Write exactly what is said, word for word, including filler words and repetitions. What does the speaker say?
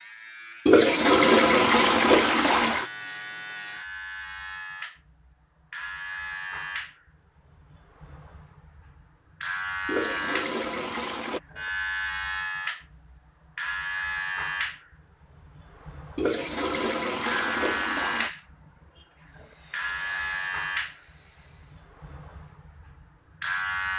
(no speech)